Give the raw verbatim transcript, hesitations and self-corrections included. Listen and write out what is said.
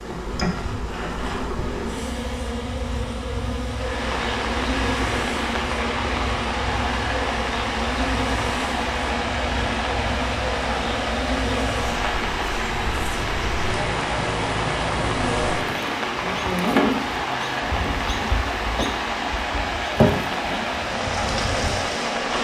(no speech)